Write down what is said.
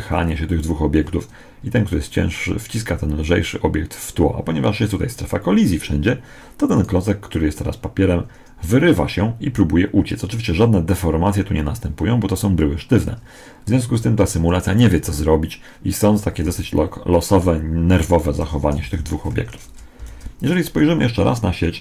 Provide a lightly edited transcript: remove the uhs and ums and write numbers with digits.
pchanie się tych dwóch obiektów i ten, który jest cięższy, wciska ten lżejszy obiekt w tło. A ponieważ jest tutaj strefa kolizji wszędzie, to ten klocek, który jest teraz papierem, wyrywa się i próbuje uciec. Oczywiście żadne deformacje tu nie następują, bo to są bryły sztywne. W związku z tym ta symulacja nie wie, co zrobić i stąd takie dosyć losowe, nerwowe zachowanie się tych dwóch obiektów. Jeżeli spojrzymy jeszcze raz na sieć,